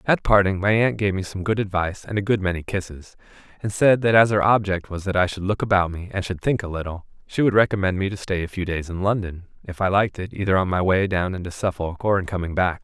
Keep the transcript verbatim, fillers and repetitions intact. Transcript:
At parting, my aunt gave me some good advice and a good many kisses, and said that as her object was that I should look about me and should think a little, she would recommend me to stay a few days in London, if I liked it, either on my way down into Suffolk or in coming back.